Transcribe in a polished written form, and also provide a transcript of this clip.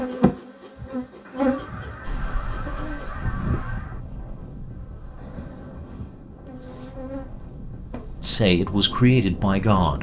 Say it was created by God.